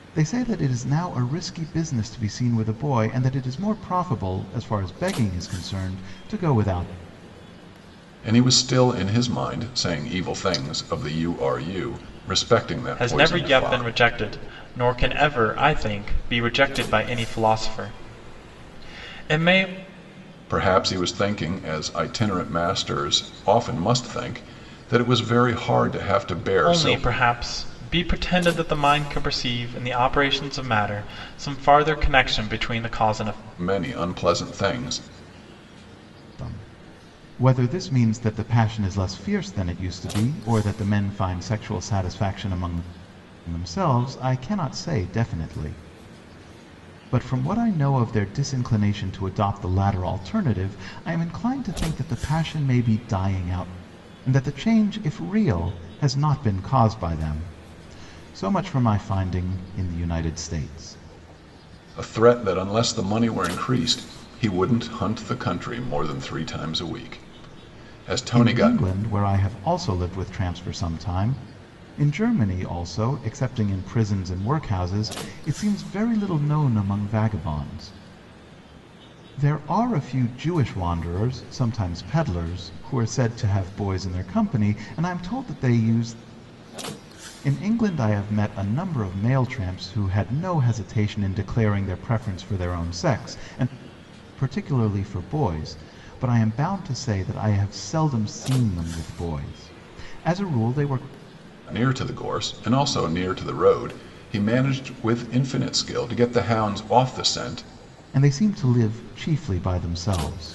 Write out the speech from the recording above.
They say that it is now a risky business to be seen with a boy, and that it is more profitable, as far as begging is concerned, to go without it. And he was still, in his mind, saying evil things of the URU, respecting that has never yet been rejected, nor can ever, I think, be rejected by any philosopher. It may... Perhaps he was thinking, as itinerant masters often must think, that it was very hard to have to bear only, perhaps, be pretended that the mind can perceive in the operations of matter some farther connection between the cause and effect. Many unpleasant things. Whether this means that the passion is less fierce than it used to be, or that the men find sexual satisfaction among themselves, I cannot say definitely. But from what I know of their disinclination to adopt the latter alternative, I am inclined to think that the passion may be dying out, and that the change, if real, has not been caused by them. So much for my finding in the United States. A threat that unless the money were increased, he wouldn't hunt the country more than 3 times a week. As Tony got... In England, where I have also lived with tramps for some time, in Germany also, excepting in prisons and workhouses, it seems very little known among vagabonds. There are a few Jewish wanderers, sometimes peddlers, who are said to have boys in their company, and I am told that they use... In England I have met a number of male tramps who had no hesitation in declaring their preference for their own sex, and particularly for boys, but I am bound to say that I have seldom seen them with boys. As a rule they were near to the gorse, and also near to the road. He managed with infinite skill to get the hounds off the scent, and they seemed to live chiefly by themselves.